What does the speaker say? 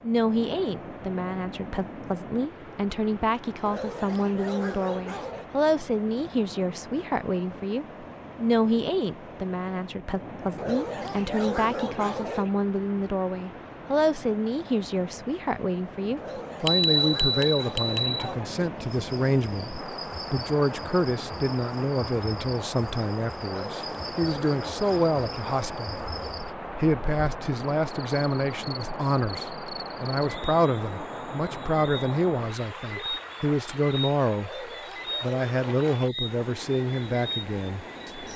"No, he ain't," the man answered pleasantly, and turning back he called to some one busy in the doorway. "Hello, Sidney, here's your sweetheart waiting for you." "No, he ain't," the man answered pleasantly, and turning back he called to some one busy in the doorway. "Hello, Sidney, here's your sweetheart waiting for you." Finally we prevailed upon him to consent to this arrangement, but George Curtis did not know of it until some time afterwards. He was doing so well at the hospital. He had passed his last examination with honors, and I was proud of them, much prouder than he was, I think. He was to go tomorrow, but I had little hope of ever seeing him back again.